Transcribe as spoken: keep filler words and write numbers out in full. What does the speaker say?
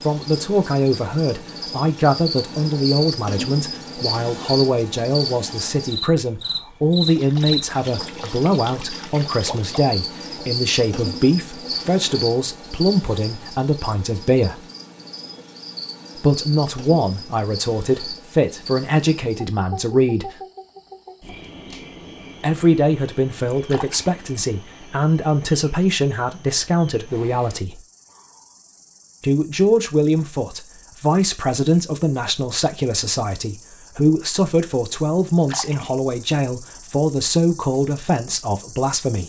From the talk I overheard, I gather that under the old management, while Holloway Jail was the city prison, all the inmates had a blowout on Christmas Day, in the shape of beef, vegetables, plum pudding and a pint of beer. But not one, I retorted, fit for an educated man to read. Every day had been filled with expectancy, and anticipation had discounted the reality. To George William Foote, Vice President of the National Secular Society, who suffered for twelve months in Holloway Jail for the so-called offence of blasphemy.